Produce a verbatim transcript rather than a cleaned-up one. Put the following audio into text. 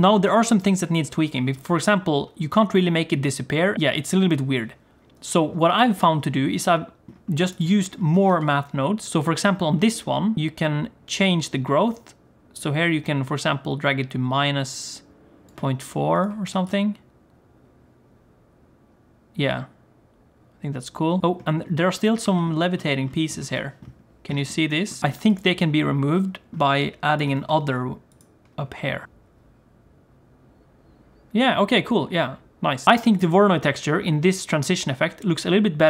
Now there are some things that needs tweaking. For example, you can't really make it disappear. Yeah, it's a little bit weird. So what I've found to do is I've just used more math nodes. So for example, on this one, you can change the growth. So here you can, for example, drag it to minus zero point four or something. Yeah, I think that's cool. Oh, and there are still some levitating pieces here. Can you see this? I think they can be removed by adding an other up here. Yeah, okay, cool, yeah. Nice. I think the Voronoi texture in this transition effect looks a little bit better